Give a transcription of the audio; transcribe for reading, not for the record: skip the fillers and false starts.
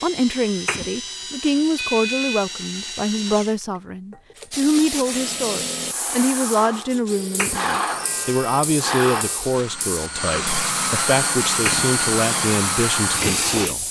On entering the city, the king was cordially welcomed by his brother sovereign, to whom he told his story, and he was lodged in a room in the palace. They were obviously of the chorus girl type, a fact which they seemed to lack the ambition to conceal.